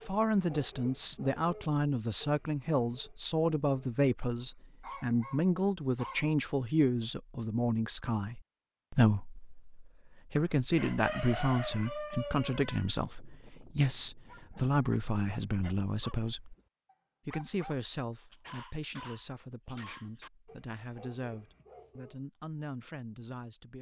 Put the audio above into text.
Far in the distance the outline of the circling hills soared above the vapours and mingled with the changeful hues of the morning sky. No. He reconsidered that brief answer and contradicted himself. Yes, the library fire has burned low, I suppose. You can see for yourself. I patiently suffer the punishment that I have deserved, that an unknown friend desires to be